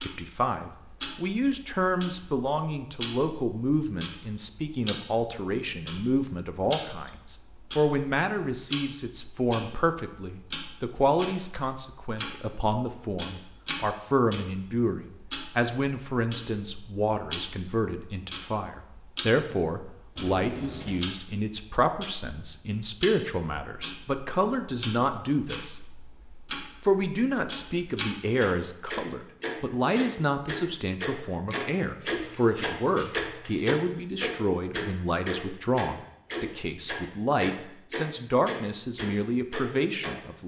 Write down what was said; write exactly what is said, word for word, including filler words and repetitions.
fifty-five, we use terms belonging to local movement in speaking of alteration and movement of all kinds. For when matter receives its form perfectly, the qualities consequent upon the form are firm and enduring, as when, for instance, water is converted into fire. Therefore, light is used in its proper sense in spiritual matters, but color does not do this. For we do not speak of the air as colored, but light is not the substantial form of air, for if it were, the air would be destroyed when light is withdrawn. The case with light, since darkness is merely a privation of light.